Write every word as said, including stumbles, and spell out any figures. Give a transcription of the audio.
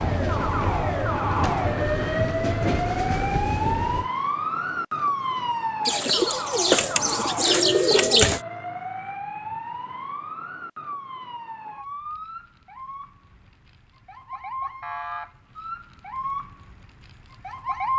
(no speech)